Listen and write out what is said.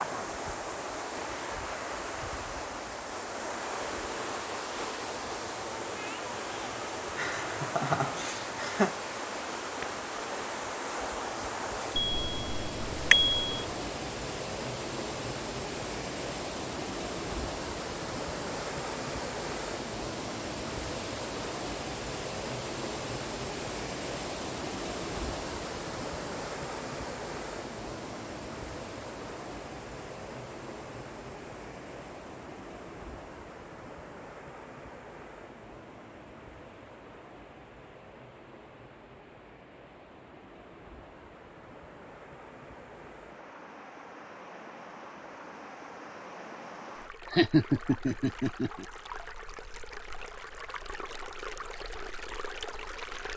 (no speech)